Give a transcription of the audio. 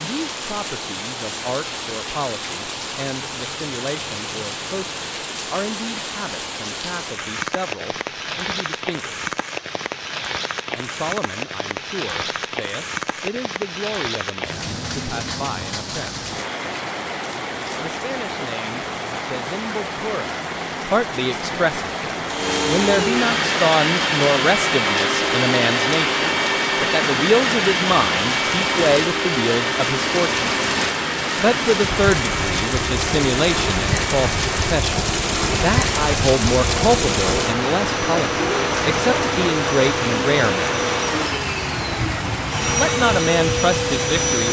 These properties of art or policy and the stimulation or posture are indeed habits and faculties several and to be distinguished. And Solomon, I am sure, saith, it is the glory of a man to pass by an offense. The Spanish name Desinvoltura partly expresseth, when there be not stond nor restiveness in a man's nature, but that the wheels of his mind keep way with the wheels of his fortune. But for the third degree, which is simulation and false profession, that I hold more culpable and less politic, except it be in great and rare matters. Let not a man trust his victory